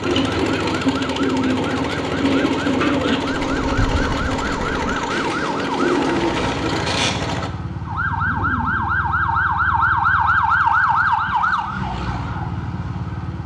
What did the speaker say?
(no speech)